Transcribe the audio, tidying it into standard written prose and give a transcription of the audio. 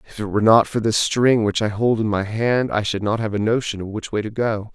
If it were not for this string which I hold in my hand, I should not have a notion of which way to go.